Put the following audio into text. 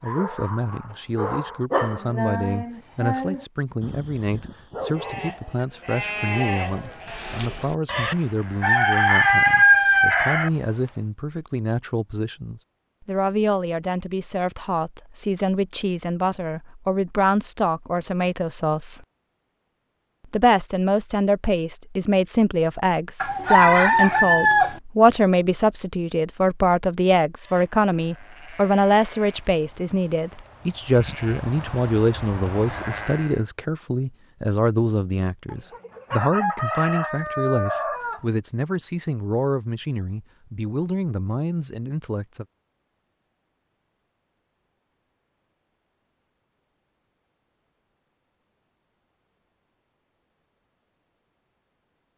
A roof of matting shields each group from the sun by day, and a slight sprinkling every night serves to keep the plants fresh for nearly a month, and the flowers continue their blooming during that time, as calmly as if in perfectly natural positions. The ravioli are then to be served hot, seasoned with cheese and butter, or with brown stock or tomato sauce. The best and most tender paste is made simply of eggs, flour, and salt. Water may be substituted for part of the eggs for economy, or when a less rich paste is needed. Each gesture and each modulation of the voice is studied as carefully as are those of the actors. The hard, confining factory life, with its never-ceasing roar of machinery, bewildering the minds and intellects of